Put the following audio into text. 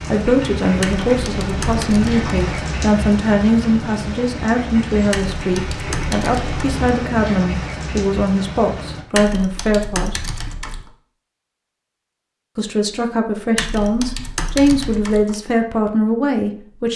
I voted under the horses of a passing vehicle, down some turnings and passages, out into another street, and up beside the cabman, who was on his box, driving a fare part. If Augusta had struck up a fresh dance, James would have led his fair partner away, which